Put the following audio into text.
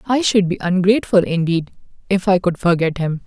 I should be ungrateful indeed if I could forget him.